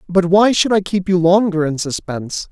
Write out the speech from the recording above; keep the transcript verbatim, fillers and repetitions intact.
But why should I keep you longer in suspense?